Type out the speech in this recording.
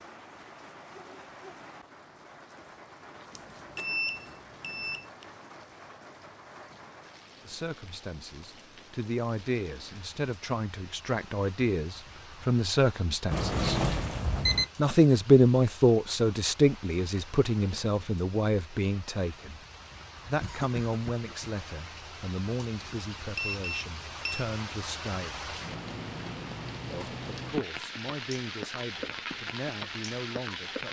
The circumstances to the ideas instead of trying to extract ideas from the circumstances. Nothing has been in my thoughts so distinctly as his putting himself in the way of being taken. That coming on Wemmick's letter and the morning's busy preparation turned the scale. Of course, my being disabled could now be no longer kept